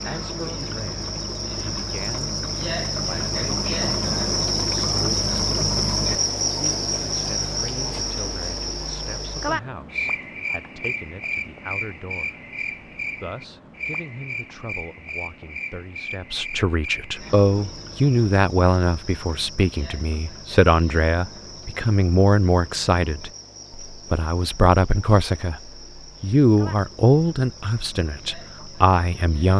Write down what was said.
As for Andrea, she began by letting instead of bringing Matilda to the steps of the house, had taken it to the outer door, thus giving him the trouble of walking 30 steps to reach it. "Oh, you knew that well enough before speaking to me," said Andrea, becoming more and more excited. "But I was brought up in Corsica. You are old and obstinate. I am young